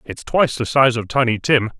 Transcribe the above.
It's twice the size of Tiny Tim,